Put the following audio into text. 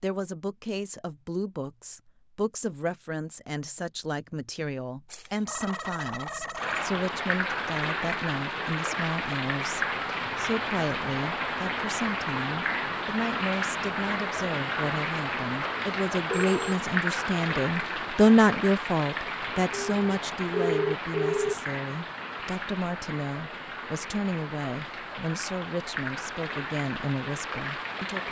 There was a bookcase of blue books, books of reference and such-like material, and some files. Sir Richmond died that night in the small hours, so quietly that for some time the night nurse did not observe what had happened. It was a great misunderstanding, though not your fault, that so much delay would be necessary. Dr. Martineau was turning away when Sir Richmond spoke again in a whisper.